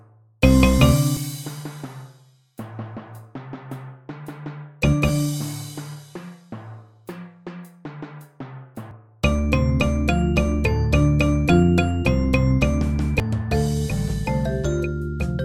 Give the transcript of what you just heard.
(no speech)